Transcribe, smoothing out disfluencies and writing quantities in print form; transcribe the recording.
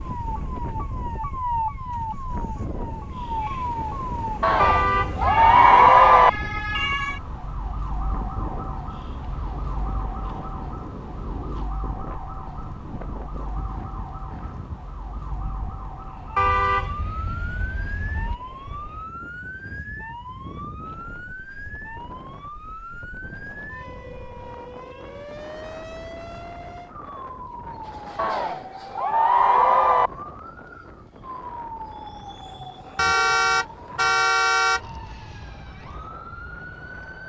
(no speech)